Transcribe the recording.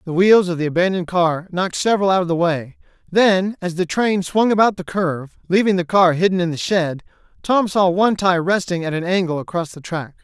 The wheels of the abandoned car knocked several out of the way. Then, as the train swung about the curve, leaving the car hidden in the shed, Tom saw one tie resting at an angle across the track.